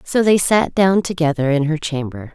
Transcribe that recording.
So they sat down together in her chamber.